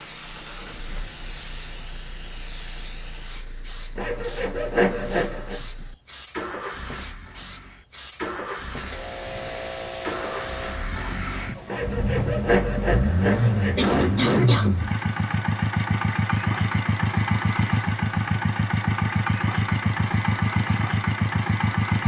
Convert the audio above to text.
(no speech)